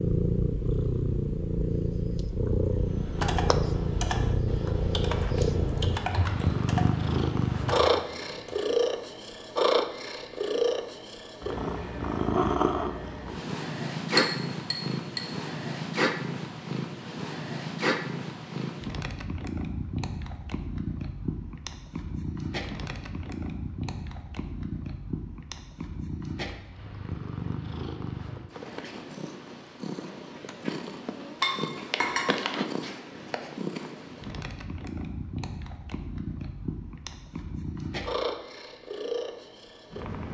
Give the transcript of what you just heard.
(no speech)